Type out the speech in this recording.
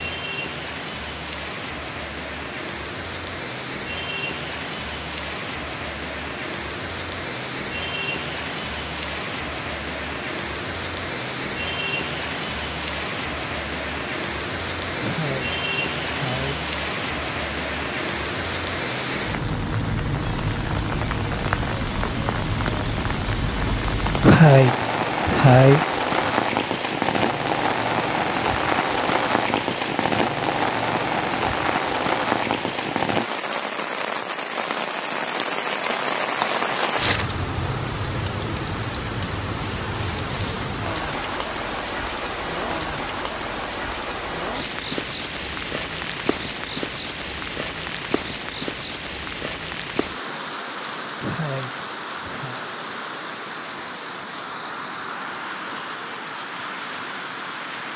Hi. Hi. Hi. Hi. Hi. Hi.